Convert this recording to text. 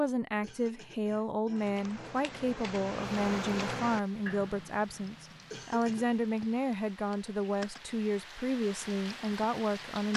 was an active, hale old man, quite capable of managing the farm in Gilbert's absence. Alexander McNair had gone to the west 2 years previously and got work on a